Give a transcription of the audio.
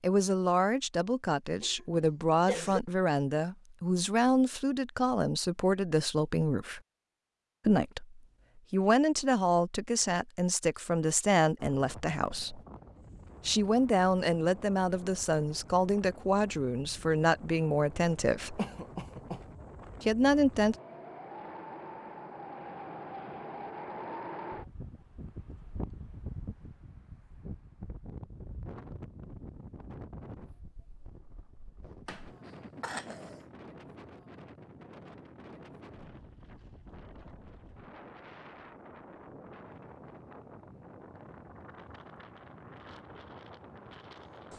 It was a large double cottage with a broad front veranda whose round fluted columns supported the sloping roof. Good night. He went into the hall, took his hat and stick from the stand, and left the house. She went down and let them out of the sun, scolding the quadroons for not being more attentive. He had not intended.